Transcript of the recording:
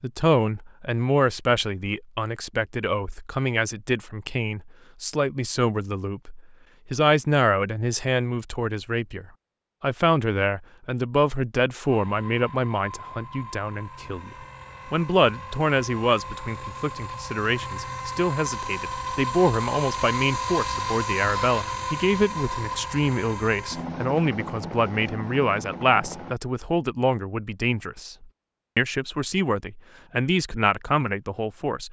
The tone, and more especially the unexpected oath, coming as it did from Kane, slightly sobered the Loop. His eyes narrowed and his hand moved toward his rapier. "I found her there, and above her dead form I made up my mind to hunt you down and kill you." When Blood, torn as he was between conflicting considerations, still hesitated, they bore him almost by main force aboard the Arabella. He gave it with an extreme ill grace, and only because Blood made him realize at last that to withhold it longer would be dangerous. Airships were seaworthy, and these could not accommodate the whole force,